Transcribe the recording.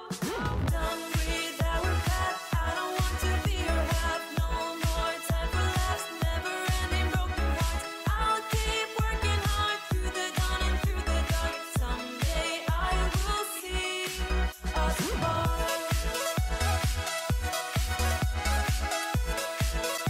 (no speech)